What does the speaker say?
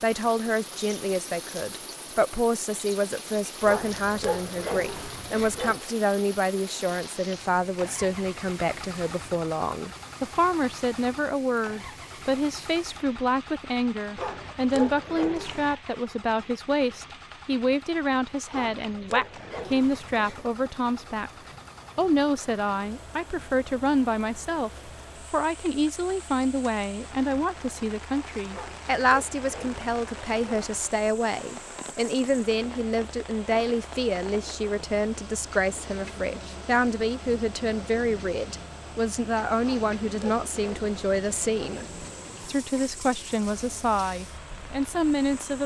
They told her as gently as they could, but poor Sissy was at first broken-hearted in her grief, and was comforted only by the assurance that her father would certainly come back to her before long. The farmer said never a word, but his face grew black with anger, and unbuckling the strap that was about his waist, he waved it around his head, and whack came the strap over Tom's back. "Oh no," said I prefer to run by myself, for I can easily find the way, and I want to see the country." At last he was compelled to pay her to stay away, and even then he lived in daily fear lest she return to disgrace him afresh. Bounderby, who had turned very red, was the only one who did not seem to enjoy the scene. The answer to this question was a sigh, and some minutes of